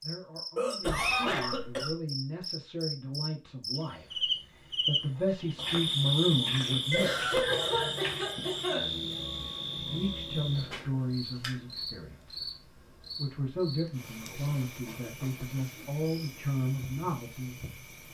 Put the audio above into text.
There are only 2 really necessary delights of life that the Vesey Street Maroon would miss. Each telling stories of his experiences, which were so different from the qualities that they possessed all the charm of novelty